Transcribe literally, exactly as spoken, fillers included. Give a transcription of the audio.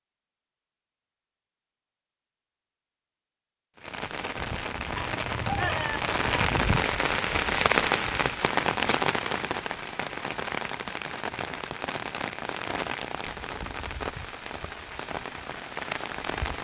(no speech)